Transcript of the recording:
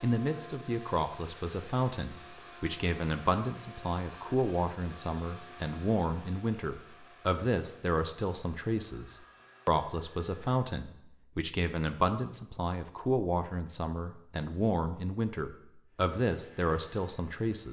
In the midst of the Acropolis was a fountain, which gave an abundant supply of cool water in summer and warm in winter. Of this there are still some traces. The Acropolis was a fountain, which gave an abundant supply of cool water in summer and warm in winter. Of this there are still some traces.